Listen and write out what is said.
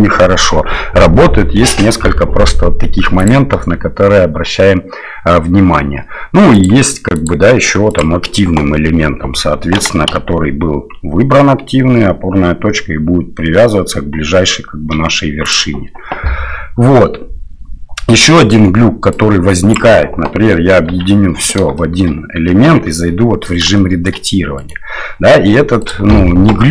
нехорошо работают. Есть несколько просто вот таких моментов, на которые обращаем внимание. Ну и есть как бы, да, еще там активным элементом, соответственно, который был выбран активный, опорная точка и будет привязываться к ближайшей как бы нашей вершине. Вот. Еще один глюк, который возникает, например, я объединю все в один элемент и зайду вот в режим редактирования. Да, и этот, ну, не глюк,